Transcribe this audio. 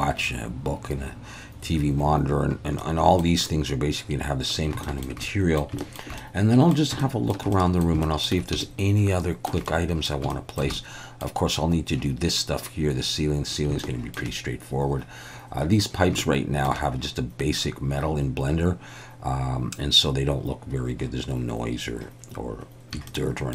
watch, a book, and a TV monitor, and all these things are basically going to have the same kind of material. And then I'll just have a look around the room and I'll see if there's any other quick items I want to place. Of course, I'll need to do this stuff here. The ceiling is going to be pretty straightforward. These pipes right now have just a basic metal in Blender, and so they don't look very good. There's no noise or dirt or